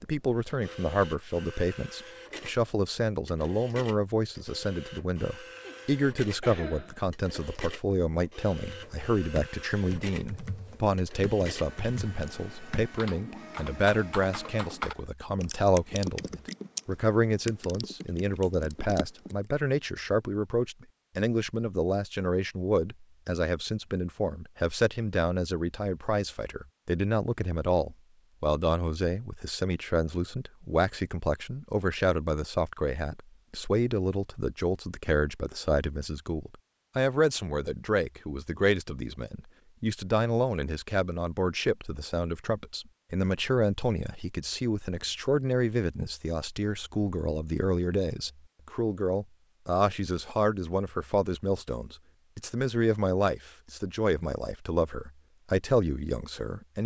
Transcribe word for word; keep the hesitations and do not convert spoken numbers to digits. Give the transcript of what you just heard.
The people returning from the harbor filled the pavements. A shuffle of sandals and a low murmur of voices ascended to the window. Eager to discover what the contents of the portfolio might tell me, I hurried back to Trimley Dean. Upon his table I saw pens and pencils, paper and ink, and a battered brass candlestick with a common tallow candle in it. Recovering its influence, in the interval that had passed, my better nature sharply reproached me. An Englishman of the last generation would, as I have since been informed, have set him down as a retired prize-fighter. They did not look at him at all, while Don Jose, with his semi-translucent, waxy complexion, overshadowed by the soft grey hat, swayed a little to the jolts of the carriage by the side of Missus Gould. I have read somewhere that Drake, who was the greatest of these men, used to dine alone in his cabin on board ship to the sound of trumpets. In the mature Antonia he could see with an extraordinary vividness the austere schoolgirl of the earlier days. Cruel girl, ah, she's as hard as one of her father's millstones. It's the misery of my life, it's the joy of my life, to love her. I tell you, young sir, any